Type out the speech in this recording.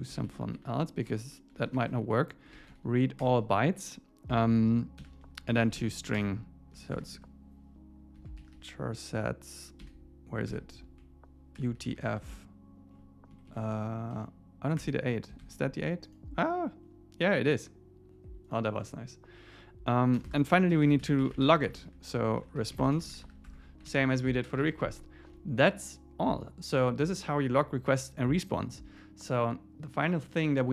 do something else because that might not work. Read all bytes and then to string. So it's char sets. Where is it? UTF. I don't see the 8. Is that the 8? Ah, yeah, it is. Oh, that was nice. And finally, we need to log it. So response, same as we did for the request. That's all. So this is how you log requests and response. So the final thing that we